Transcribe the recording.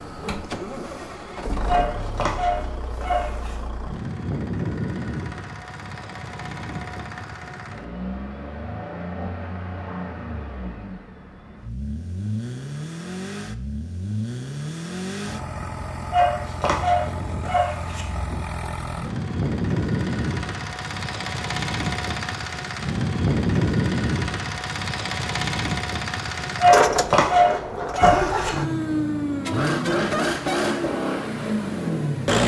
(no speech)